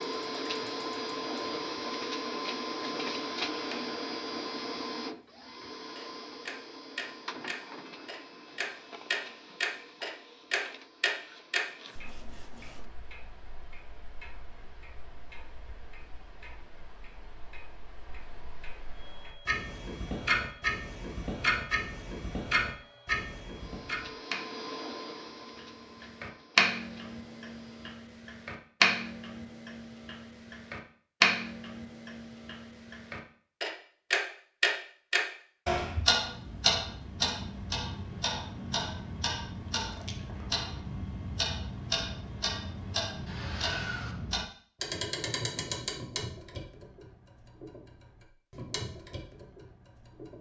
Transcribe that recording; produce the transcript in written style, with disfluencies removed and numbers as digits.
(no speech)